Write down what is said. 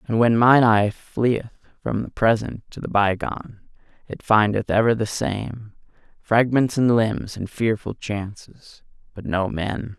And when mine eye fleeth from the present to the bygone, it findeth ever the same fragments and limbs and fearful chances, but no men.